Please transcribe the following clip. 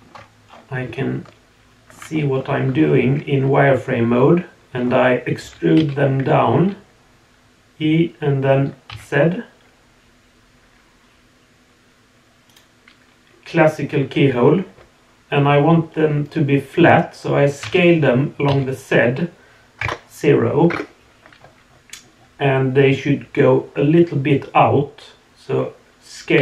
I can see what I'm doing in wireframe mode, and I extrude them down, E and then Z. Classical keyhole, and I want them to be flat, so I scale them along the Z, 0, and they should go a little bit out, so scale